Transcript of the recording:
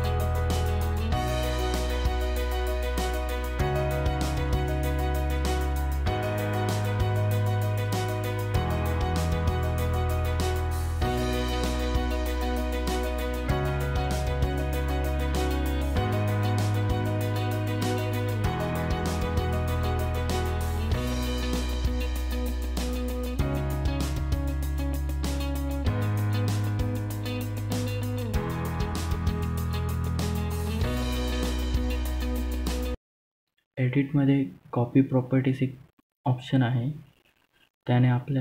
एडिटमध्ये copy properties एक option आहे, त्याने आपल्या